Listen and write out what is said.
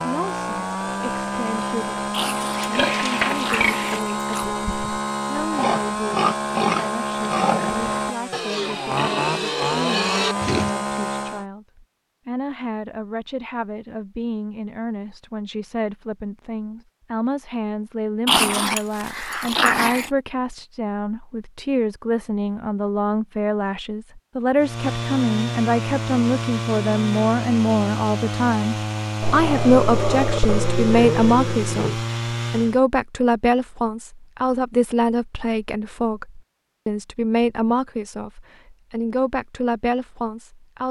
"Nonsense!" exclaimed Hubert, making evident voice at last. Young Melville looked anxiously at Miss Blackwood's child. Anna had a wretched habit of being in earnest when she said flippant things. Alma's hands lay limply in her lap, and her eyes were cast down, with tears glistening on the long fair lashes. The letters kept coming, and I kept on looking for them more and more all the time. "I have no objections to be made a marquise of, and go back to La Belle France, out of this land of plague and fog. To be made a marquise of, and go back to La Belle France,